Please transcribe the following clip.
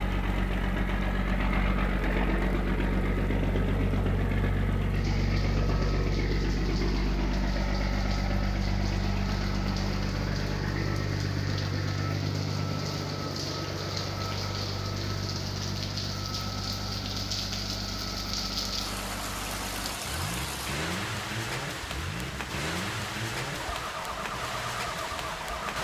(no speech)